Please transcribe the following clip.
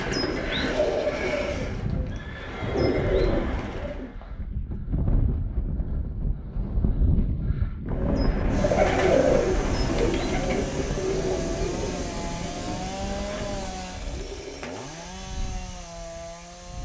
(no speech)